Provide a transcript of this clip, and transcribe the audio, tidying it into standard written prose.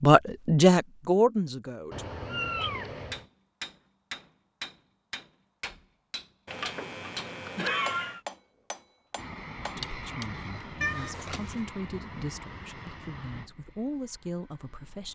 But Jack Gordon's a goat. Concentrated distortion for words with all the skill of a professional.